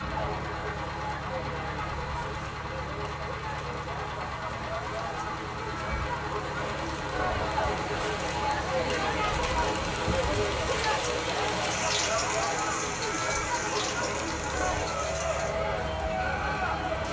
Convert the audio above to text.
(no speech)